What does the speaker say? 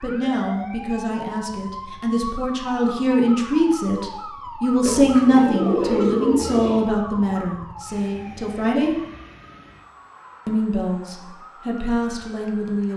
But now, because I ask it, and this poor child here entreats it, you will say nothing to a living soul about the matter, say, till Friday? Bells had passed languidly